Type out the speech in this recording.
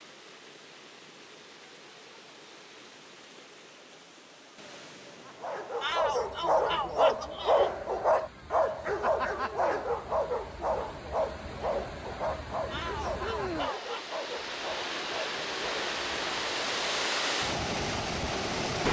Ow! Ow! Ow! Ow! Ow! Ow! Ow!